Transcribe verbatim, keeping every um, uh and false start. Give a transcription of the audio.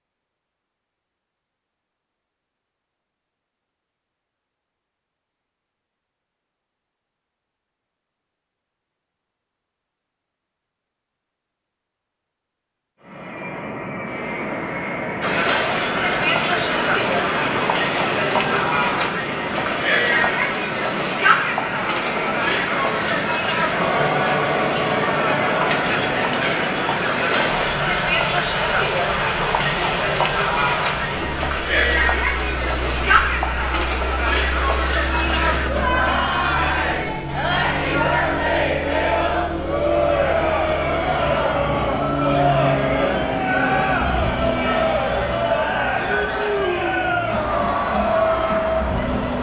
(no speech)